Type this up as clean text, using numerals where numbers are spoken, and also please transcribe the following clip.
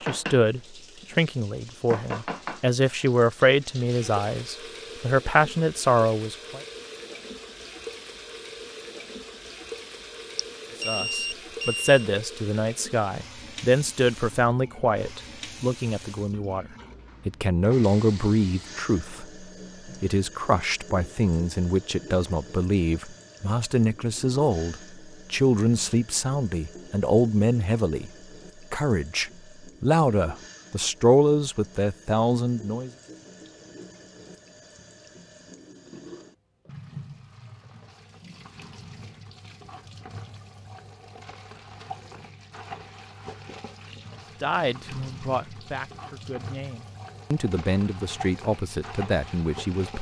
She stood, shrinkingly, before him, as if she were afraid to meet his eyes, but her passionate sorrow was quite us, but said this to the night sky, then stood profoundly quiet, looking at the gloomy water. It can no longer breathe truth. It is crushed by things in which it does not believe. Master Nicholas is old. Children sleep soundly, and old men heavily. Courage! Louder! The strollers with their 1,000 noises. Died to have brought back her good name. Into the bend of the street opposite to that in which he was